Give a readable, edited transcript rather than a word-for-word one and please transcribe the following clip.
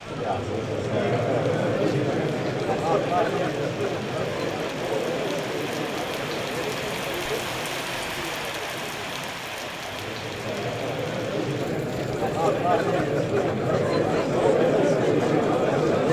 (no speech)